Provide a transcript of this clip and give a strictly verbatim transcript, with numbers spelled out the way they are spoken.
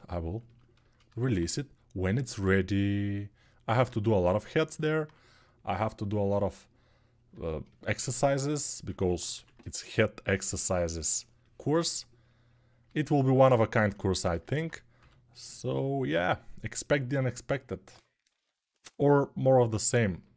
I will release it when it's ready. I have to do a lot of heads there. I have to do a lot of uh, exercises because it's head exercises course. It will be one of a kind course, I think. So yeah, expect the unexpected. Or more of the same.